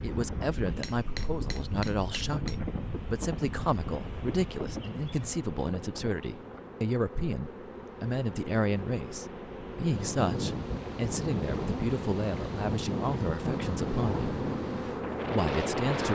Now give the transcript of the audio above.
It was evident that my proposal was not at all shocking, but simply comical, ridiculous, and inconceivable in its absurdity. A European, a man of the Aryan race, being such, and sitting there with the beautiful Layelah lavishing all her affections upon him, why, it stands to